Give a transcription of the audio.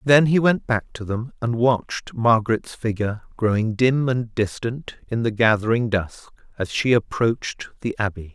Then he went back to them and watched Margaret's figure growing dim and distant in the gathering dusk as she approached the abbey.